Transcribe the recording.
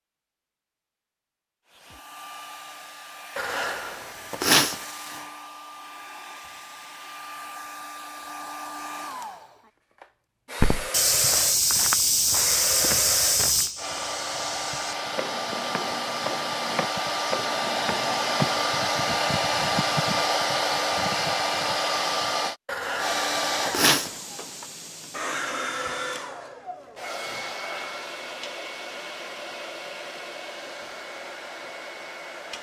(no speech)